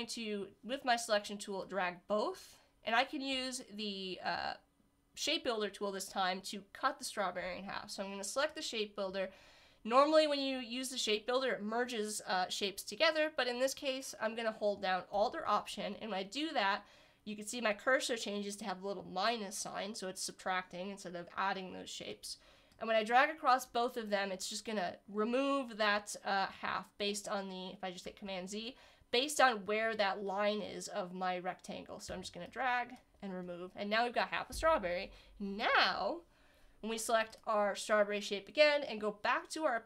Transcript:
to, with my selection tool, drag both, and I can use the shape builder tool this time to cut the strawberry in half. So I'm going to select the shape builder. Normally when you use the shape builder, it merges shapes together, but in this case I'm going to hold down Alt or Option, and when I do that, you can see my cursor changes to have a little minus sign, so it's subtracting instead of adding those shapes. And when I drag across both of them, it's just going to remove that half based on the, if I just hit Command Z, based on where that line is of my rectangle. So I'm just going to drag and remove, and now we've got half a strawberry. Now, when we select our strawberry shape again and go back to our